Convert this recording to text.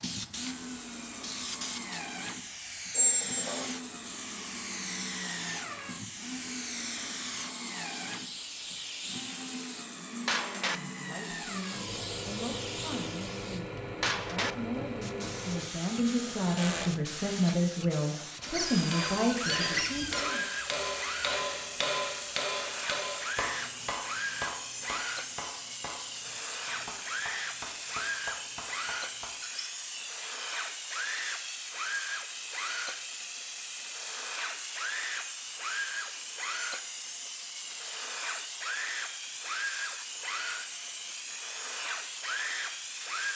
A lot of times, without knowing, he abandoned his daughter to her stepmother's will, taking an advisor to the king's court.